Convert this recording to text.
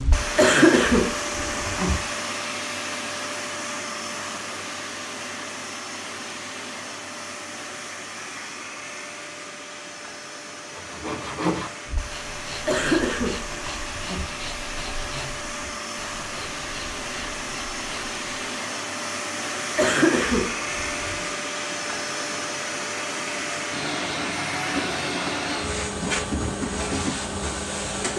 (no speech)